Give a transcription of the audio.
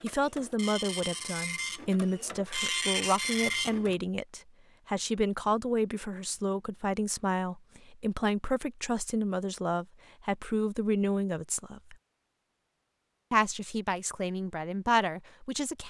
He felt as the mother would have done, in the midst of her rocking it and raiding it, had she been called away before her slow, confiding smile, implying perfect trust in a mother's love, had proved the renewing of its love. Catastrophe by exclaiming bread and butter, which is a